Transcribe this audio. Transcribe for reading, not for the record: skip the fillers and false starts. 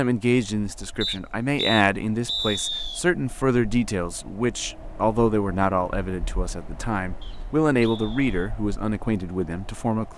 I'm engaged in this description, I may add in this place certain further details which, although they were not all evident to us at the time, will enable the reader, who is unacquainted with them, to form a